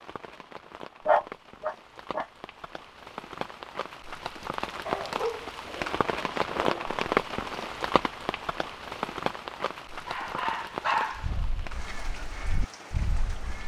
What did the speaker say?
(no speech)